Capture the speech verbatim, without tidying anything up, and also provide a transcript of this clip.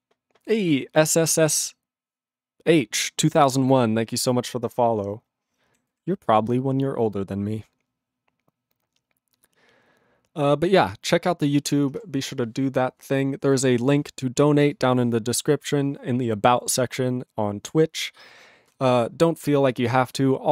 Hey, S S S H two thousand one, thank you so much for the follow. You're probably one year older than me. Uh, but yeah, check out the YouTube. Be sure to do that thing. There's a link to donate down in the description in the About section on Twitch. Uh, don't feel like you have to.